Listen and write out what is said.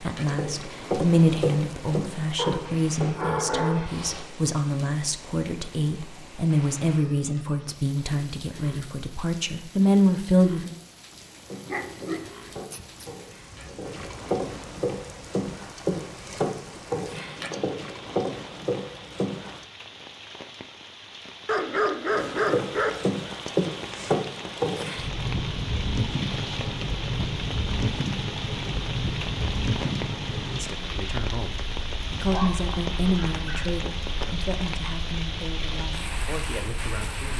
At last, the minute hand of old-fashioned, brazen-faced timepiece was on the last 7:45, and there was every reason for its being time to get ready for departure. The men were filled with called me Zeppelin enemy and a traitor, and threatened to have me impaled alive. Or he had looked around too.